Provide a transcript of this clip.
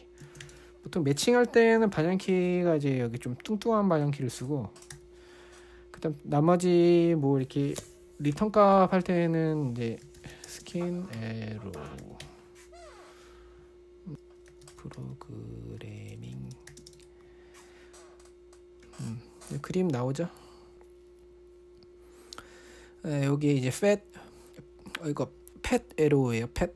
보통 매칭할 때는 반향키가 이제 여기 좀 뚱뚱한 반향키를 쓰고, 그다음 나머지 뭐 이렇게 리턴 값 할 때는 이제 스킨 에로 프로그래밍 그림 나오죠. 여기 이제 이거 펫 에로우예요. 펫